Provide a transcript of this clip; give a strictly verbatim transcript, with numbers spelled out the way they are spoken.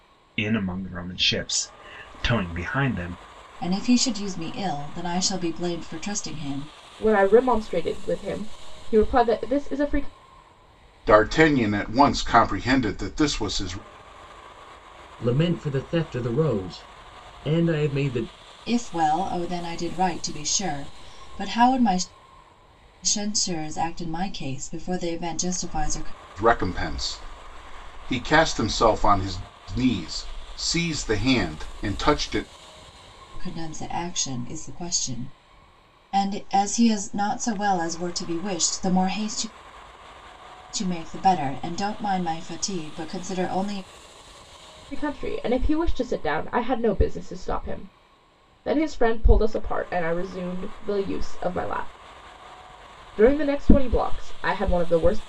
in among the Roman ships, towing behind them. And if he should use me ill, then I shall be blamed for trusting him. When I remonstrated with him, he replied that this is a free... D'Artagnan at once comprehended that this was his... lament for the theft of the rose, and I have made the... If well, oh then I did right, to be sure. But how would my censures act in my case, before the event justifies or... recompense? He cast himself on his knees, seized the hand, and touched it. Condemns the action, is the question. And as he is not so well as were to be wished, the more haste you, you make the better, and don't mind my fatigue, but consider only the country, and if he wished to sit down, I had no business to stop him. Then his friend pulled us apart, and I resumed the use of my lap. During the next twenty blocks, I had one of the worst